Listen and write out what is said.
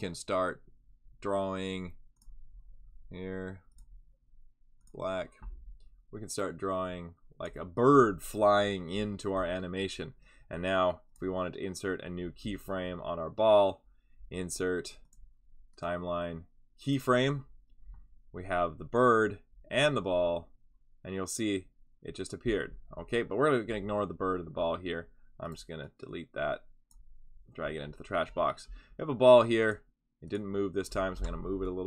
can start drawing here, black. We can start drawing like a bird flying into our animation. And now if we wanted to insert a new keyframe on our ball, insert timeline keyframe, we have the bird and the ball, and you'll see it just appeared. Okay, but we're going to ignore the bird and the ball here. I'm just going to delete that, drag it into the trash box. We have a ball here. It didn't move this time, so I'm going to move it a little